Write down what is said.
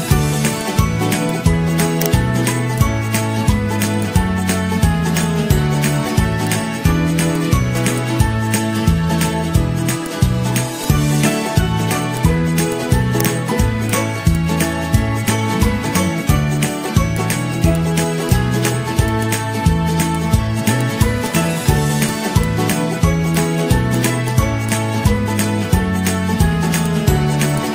(no speech)